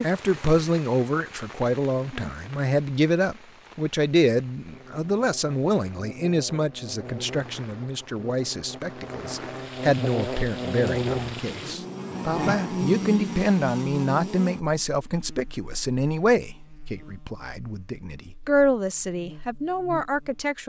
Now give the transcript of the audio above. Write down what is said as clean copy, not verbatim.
After puzzling over it for quite a long time, I had to give it up, which I did, the less unwillingly, inasmuch as the construction of Mr. Weiss's spectacles had no apparent bearing on the case. "Papa, you can depend on me not to make myself conspicuous in any way," Kate replied with dignity. "Girdle the city. Have no more architectural